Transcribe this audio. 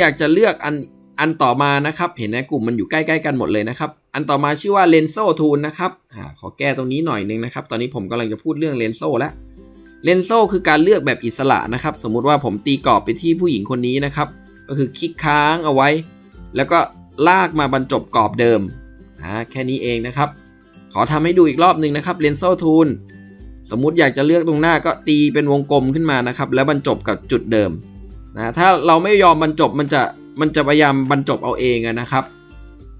อยากจะเลือกอันต่อมานะครับเห็นไหมกลุ่มมันอยู่ใกล้ๆกันหมดเลยนะครับอันต่อมาชื่อว่า Lenso Tool นะครับขอแก้ตรงนี้หน่อยนึงนะครับตอนนี้ผมกำลังจะพูดเรื่อง Lenso แล้ว Lenso คือการเลือกแบบอิสระนะครับสมมุติว่าผมตีกรอบไปที่ผู้หญิงคนนี้นะครับก็คือคลิกค้างเอาไว้แล้วก็ลากมาบรรจบกรอบเดิมแค่นี้เองนะครับขอทำให้ดูอีกรอบนึงนะครับ Lenso Tool สมมุติอยากจะเลือกตรงหน้าก็ตีเป็นวงกลมขึ้นมานะครับแล้วบรรจบกับจุดเดิมถ้าเราไม่ยอมบรรจบมันจะพยายามบรรจบเอาเองนะครับ